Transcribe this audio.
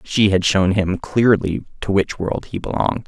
She had shown him clearly to which world he belonged.